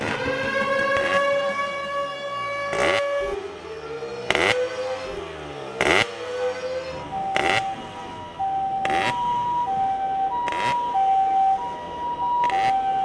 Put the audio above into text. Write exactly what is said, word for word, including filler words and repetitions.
(no speech)